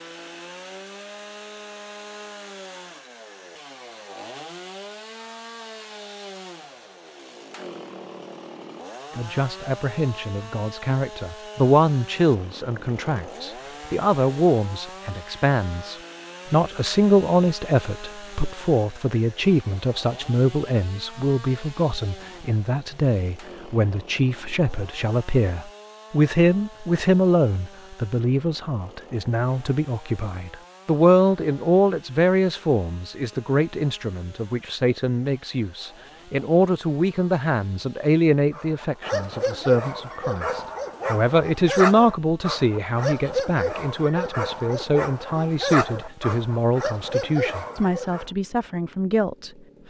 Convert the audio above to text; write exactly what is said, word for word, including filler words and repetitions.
A just apprehension of God's character. The one chills and contracts, the other warms and expands. Not a single honest effort put forth for the achievement of such noble ends will be forgotten in that day when the Chief Shepherd shall appear. With him, with him alone, the believer's heart is now to be occupied. The world in all its various forms is the great instrument of which Satan makes use, in order to weaken the hands and alienate the affections of the servants of Christ. However, it is remarkable to see how he gets back into an atmosphere so entirely suited to his moral constitution. Myself to be suffering from guilt,